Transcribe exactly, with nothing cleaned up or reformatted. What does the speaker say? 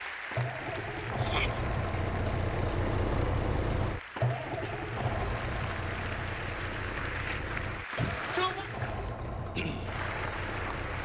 Shit.